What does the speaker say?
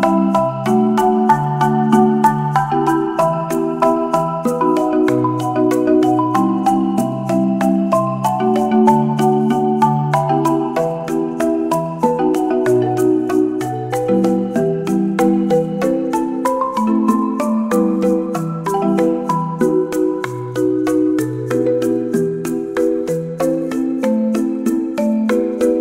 (no speech)